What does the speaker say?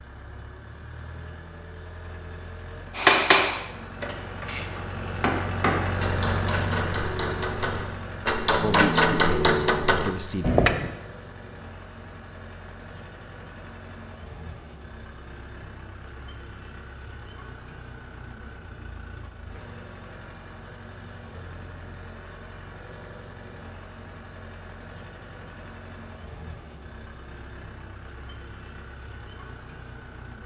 We'll reach the A's for the receiving end.